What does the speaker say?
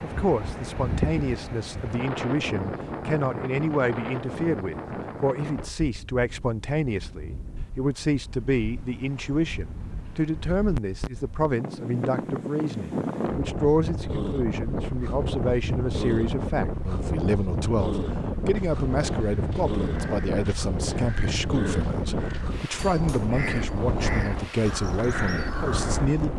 Of course, the spontaneousness of the intuition cannot in any way be interfered with, for if it ceased to act spontaneously, it would cease to be the intuition. To determine this is the province of inductive reasoning, which draws its conclusions from the observation of a series of facts. For 11 or 12, getting up a masquerade of goblins by the aid of some scampish schoolfellows, which frightened the monkish watchmen at the gates away from their posts, nearly